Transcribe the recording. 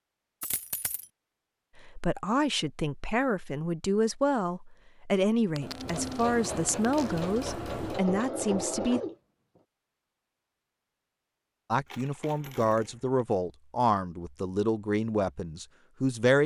But I should think paraffin would do as well, at any rate, as far as the smell goes, and that seems to be... Black uniformed guards of the revolt, armed with the little green weapons, whose very